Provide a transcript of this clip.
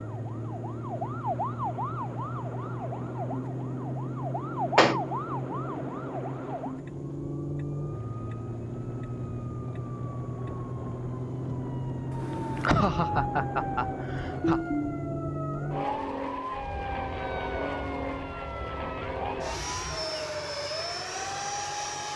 (no speech)